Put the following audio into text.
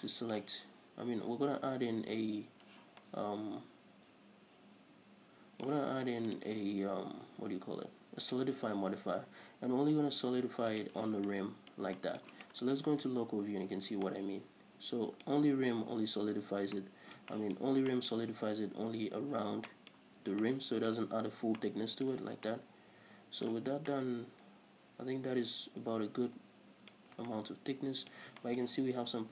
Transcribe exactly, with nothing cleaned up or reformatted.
to select. I mean, we're gonna add in a um, we're gonna add in a um, what do you call it? A solidify modifier, and we're only gonna solidify it on the rim like that. So let's go into local view and you can see what I mean. So only rim only solidifies it. I mean, only rim solidifies it only around the rim, so it doesn't add a full thickness to it like that. So with that done, I think that is about a good amount of thickness. But you can see we have some